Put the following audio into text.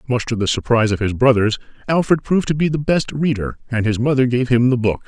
Much to the surprise of his brothers, Alfred proved to be the best reader, and his mother gave him the book.